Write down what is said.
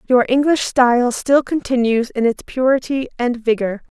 Your English style still continues in its purity and vigor.